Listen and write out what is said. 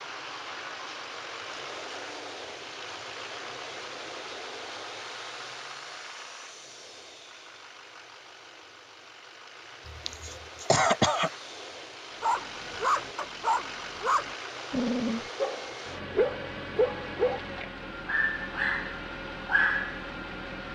(no speech)